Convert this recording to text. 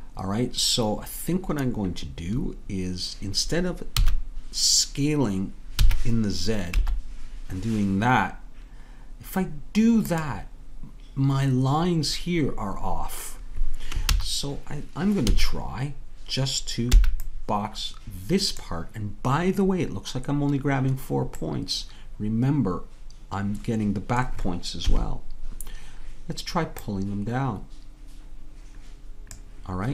All right, so I think what I'm going to do is, instead of scaling in the Z and doing that, if I do that, my lines here are off. So I'm going to try just to box this part. And by the way, it looks like I'm only grabbing 4 points. Remember, I'm getting the back points as well. Let's try pulling them down. All right.